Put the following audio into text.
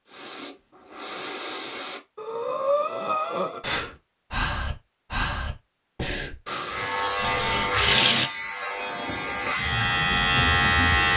(no speech)